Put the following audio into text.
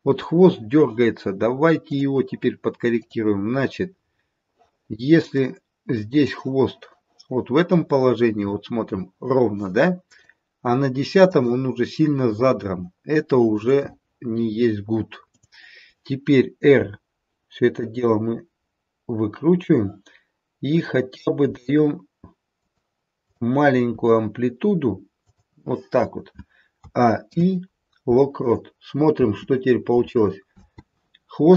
Вот хвост дергается. Давайте его теперь подкорректируем. Значит, если здесь хвост вот в этом положении, вот смотрим ровно, да? А на 10-м он уже сильно задран. Это уже не есть good. Теперь R. Все это дело мы выкручиваем. И хотя бы даем маленькую амплитуду. Вот так вот. И локрот. Смотрим, что теперь получилось. Хвост